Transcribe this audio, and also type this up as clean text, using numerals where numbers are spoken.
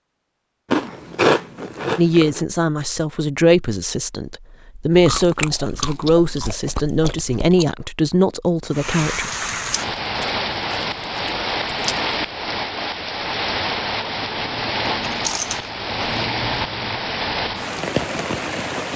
In the years since I myself was a draper's assistant, the mere circumstance of a grocer's assistant noticing any act does not alter their character.